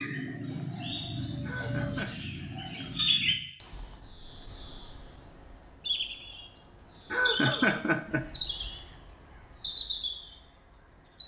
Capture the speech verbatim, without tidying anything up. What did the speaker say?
Ha ha ha.